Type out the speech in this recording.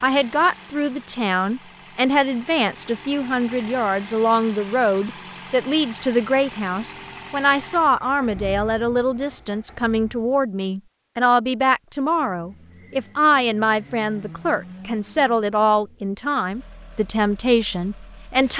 I had got through the town, and had advanced a few hundred yards along the road that leads to the great house, when I saw Armadale at a little distance coming toward me. "And I'll be back to-morrow, if I and my friend the clerk can settle it all in time." The temptation, and